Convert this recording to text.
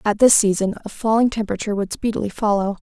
At this season, a falling temperature would speedily follow.